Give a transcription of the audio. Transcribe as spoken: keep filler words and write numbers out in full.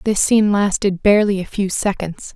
This scene lasted barely a few seconds,